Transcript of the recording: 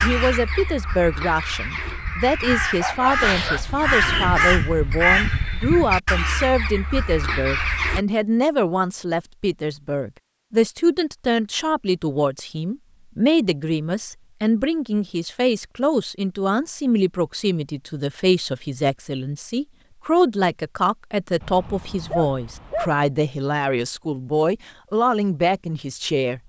He was a Petersburg Russian. That is, his father and his father's father were born, grew up and served in Petersburg, and had never once left Petersburg. The student turned sharply towards him, made a grimace, and bringing his face close into unseemly proximity to the face of His Excellency, crowed like a cock at the top of his voice, cried the hilarious schoolboy, lolling back in his chair.